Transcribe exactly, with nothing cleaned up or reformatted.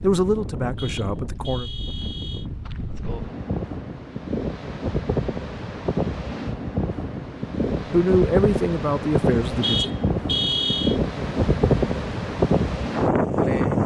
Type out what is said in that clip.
There was a little tobacco shop at the corner. Let's go. Who knew everything about the affairs of the kitchen.